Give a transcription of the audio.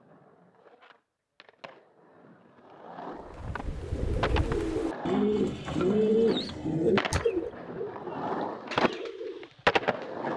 (no speech)